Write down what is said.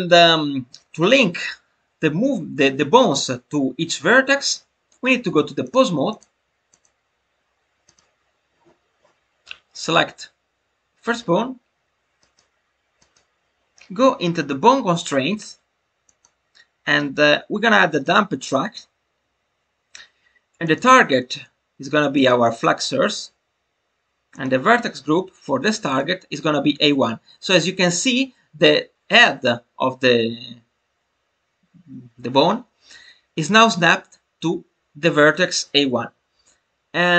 to link the bones to each vertex, we need to go to the pose mode, select first bone, go into the bone constraints, and we're gonna add the damper track, and the target is gonna be our flexors, and the vertex group for this target is gonna be A1. So as you can see, the head of the bone is now snapped to the vertex A1. And